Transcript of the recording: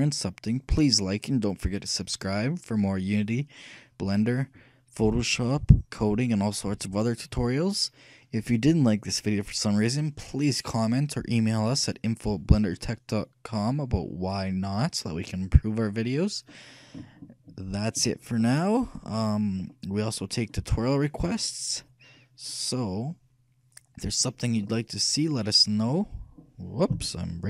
something, please like and don't forget to subscribe for more Unity, Blender, Photoshop, coding, and all sorts of other tutorials. If you didn't like this video for some reason, please comment or email us at info@blendertech.com about why not, so that we can improve our videos. That's it for now. We also take tutorial requests, so if there's something you'd like to see, let us know. Whoops, I'm